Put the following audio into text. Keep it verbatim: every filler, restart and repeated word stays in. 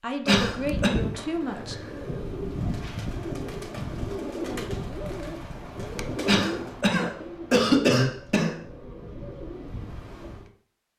I do a great deal too much.